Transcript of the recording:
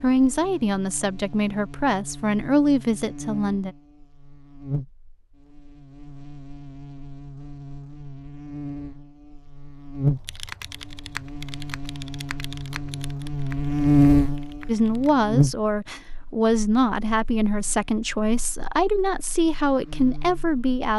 Her anxiety on the subject made her press for an early visit to London. Susan was, or was not, happy in her second choice. I do not see how it can ever be out